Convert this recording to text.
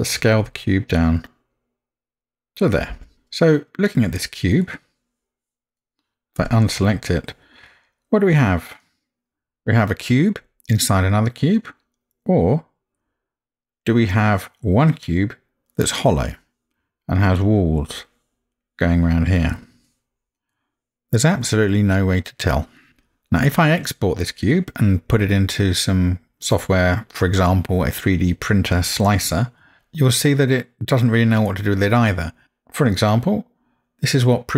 Let's scale the cube down. So there. So looking at this cube, if I unselect it, what do we have? We have a cube inside another cube, or do we have one cube that's hollow and has walls going around here? There's absolutely no way to tell. Now, if I export this cube and put it into some software, for example, a 3D printer slicer, you'll see that it doesn't really know what to do with it either. For example, this is what